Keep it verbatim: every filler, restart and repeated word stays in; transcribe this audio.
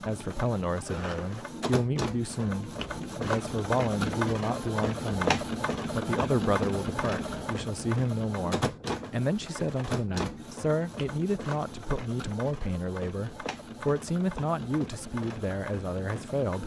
As for Pelennor, said Merlin, he will meet with you soon. And as for Valen, he will not be long coming. But the other brother will depart. We shall see him no more. And then she said unto the knight, Sir, it needeth not to put me to more pain or labour, for it seemeth not you to speed there as other has failed.